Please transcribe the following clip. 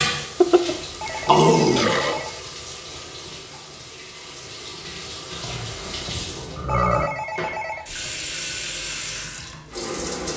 Oh!